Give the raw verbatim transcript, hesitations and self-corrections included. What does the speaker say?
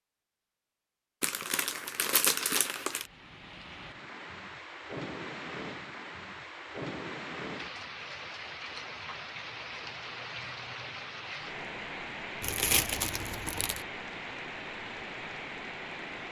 (no speech)